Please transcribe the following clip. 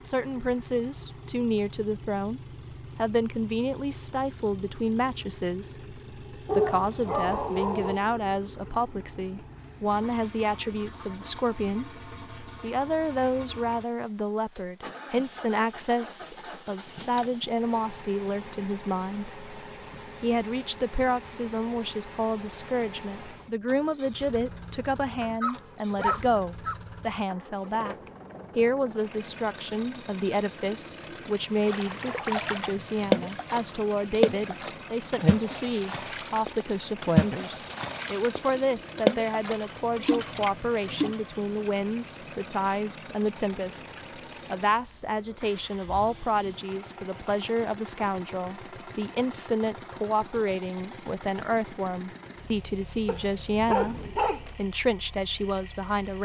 Certain princes, too near to the throne, have been conveniently stifled between mattresses, the cause of death being given out as apoplexy. One has the attributes of the scorpion, the other those rather of the leopard. Hence an access of savage animosity lurked in his mind. He had reached the paroxysm which is called discouragement. The groom of the gibbet took up a hand and let it go. The hand fell back. Here was the destruction of the edifice which made the existence of Josiana. As to Lord David, they sent him to sea, off the coast of Flanders. It was for this that there had been a cordial cooperation between the winds, the tides, and the tempests, a vast agitation of all prodigies for the pleasure of a scoundrel, the infinite cooperating with an earthworm, to deceive Josiana, entrenched as she was behind a